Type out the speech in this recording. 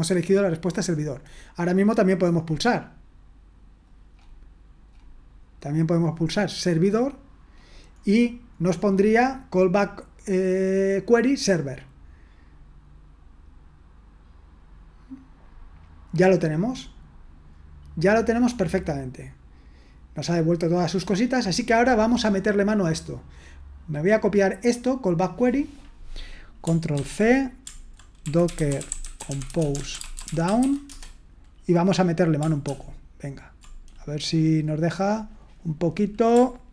Hemos elegido la respuesta servidor. Ahora mismo también podemos pulsar. También podemos pulsar servidor y nos pondría callback query server. Ya lo tenemos. Ya lo tenemos perfectamente. Nos ha devuelto todas sus cositas, así que ahora vamos a meterle mano a esto. Me voy a copiar esto, callback query, control C, docker compose down, y vamos a meterle mano un poco. Venga, a ver si nos deja un poquito.